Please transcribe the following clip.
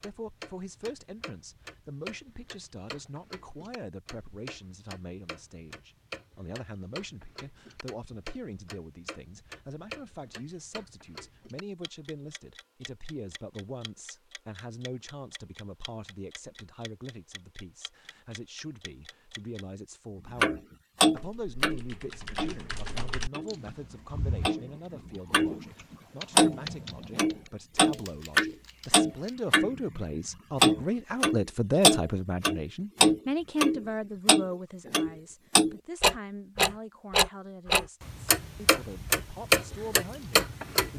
Therefore, for his first entrance, the motion picture star does not require the preparations that are made on the stage. On the other hand, the motion picture, though often appearing to deal with these things, as a matter of fact uses substitutes, many of which have been listed. It appears but the once, and has no chance to become a part of the accepted hieroglyphics of the piece, as it should be, to realize its full power. Upon those many new bits of machinery are founded novel methods of combination in another field of logic, not dramatic logic, but tableau logic. The Splendor photoplays are the great outlet for their type of imagination. Manikant devoured the rouleau with his eyes, but this time Malicorn held it at a distance. The pot store behind him.